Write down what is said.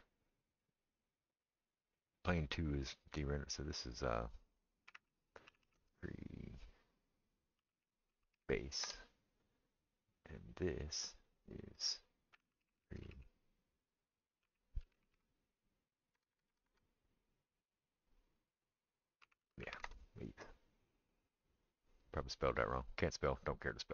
plane 2 is derendered, so this is free base, and this is free wave. Probably spelled that wrong. Can't spell, don't care to spell.